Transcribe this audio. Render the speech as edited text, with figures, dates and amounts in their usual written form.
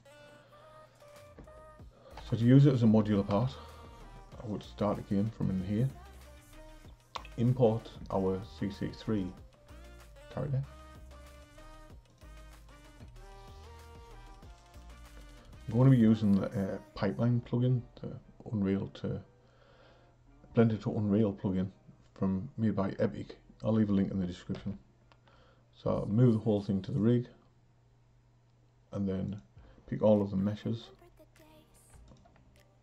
So to use it as a modular part, I would start again from in here, import our C63 character, I'm going to be using the pipeline plugin, the Blender to Unreal plugin made by Epic. I'll leave a link in the description. So I'll move the whole thing to the rig and then pick all of the meshes